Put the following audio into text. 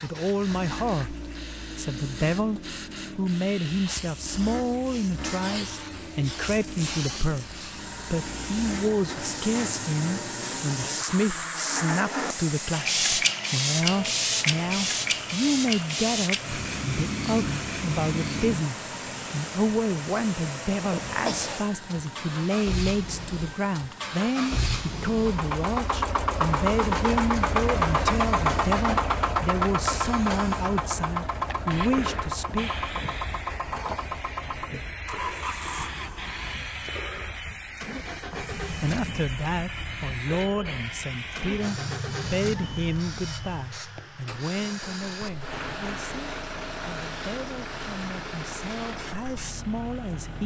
with all my heart," said the Devil, who made himself small in a trice, and crept into the purse. But he was scarce in, when the Smith snapped to the clasp. "Well, now you may get up and be off about your business," and away went the Devil as fast as he could lay legs to the ground. Then he called the watch, and bade him go and tell the Devil there was some one outside who wished to speak. And after that our Lord and St. Peter bade him good-bye, and went on their way. They said that the Devil can make himself as small as